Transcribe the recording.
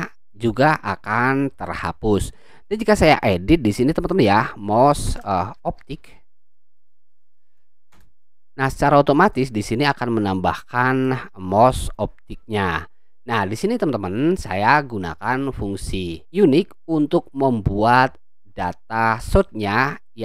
juga akan terhapus. Dan jika saya edit di sini teman-teman ya, mouse optik. Nah, secara otomatis di sini akan menambahkan mouse optiknya. Nah, di sini teman-teman saya gunakan fungsi unique untuk membuat data shotnya